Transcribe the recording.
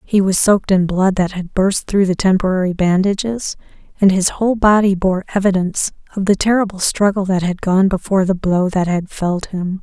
He was soaked in blood that had burst through the temporary bandages, and his whole body bore evidence of the terrible struggle that had gone before the blow that had felled him.